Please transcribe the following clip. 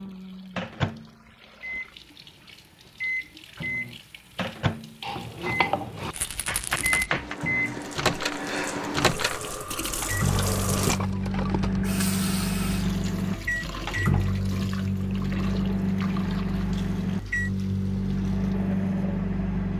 (no speech)